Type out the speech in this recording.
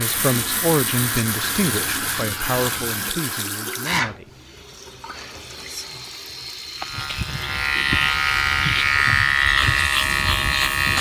has from its origin been distinguished by a powerful and pleasing originality.